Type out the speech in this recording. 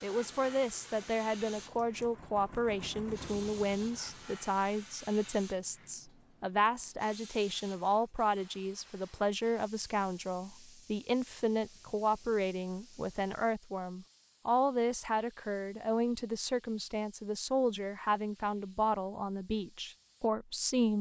It was for this that there had been a cordial cooperation between the winds, the tides, and the tempests, a vast agitation of all prodigies for the pleasure of a scoundrel, the infinite cooperating with an earthworm. All this had occurred owing to the circumstance of a soldier having found a bottle on the beach. Corpse seemed